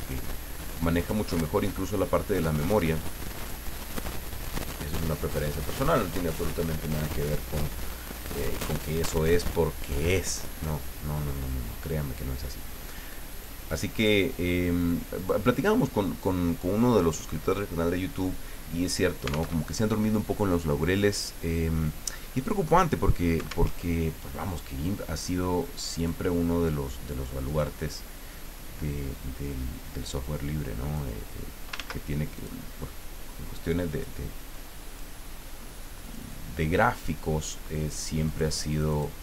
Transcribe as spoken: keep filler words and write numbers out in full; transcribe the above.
maneja mucho mejor incluso la parte de la memoria. Esa es una preferencia personal, no tiene absolutamente nada que ver con, eh, con que eso es porque es. No, no, no, no, no, créanme que no es así. Así que eh, platicábamos con, con, con uno de los suscriptores del canal de YouTube y es cierto, ¿no? Como que se han dormido un poco en los laureles. Eh, y es preocupante porque, porque pues vamos, que I M B ha sido siempre uno de los, de los baluartes de, de, del software libre, ¿no? Eh, eh, que tiene que, pues, cuestiones de, de, de gráficos, eh, siempre ha sido